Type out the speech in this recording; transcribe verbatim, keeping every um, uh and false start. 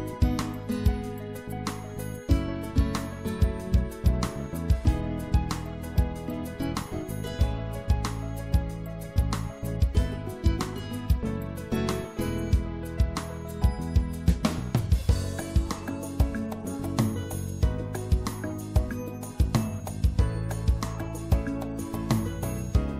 (no speech)